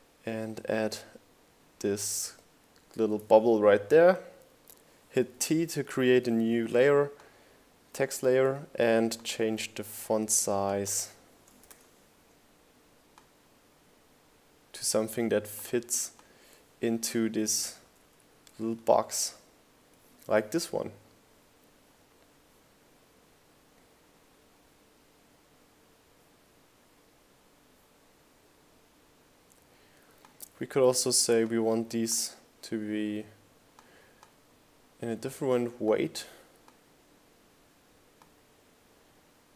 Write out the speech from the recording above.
and add this little bubble right there. Hit T to create a new layer, text layer, and change the font size to something that fits into this little box, like this one. We could also say we want these to be in a different weight.